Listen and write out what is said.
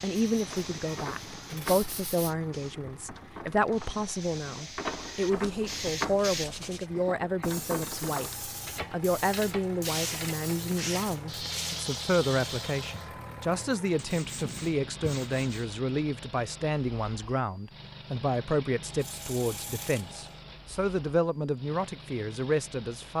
And even if we could go back and both fulfill our engagements, if that were possible now, it would be hateful, horrible to think of your ever being Philip's wife, of your ever being the wife of a man you didn't love. It's a further application. Just as the attempt to flee external danger is relieved by standing one's ground and by appropriate steps towards defense, so the development of neurotic fear is arrested as far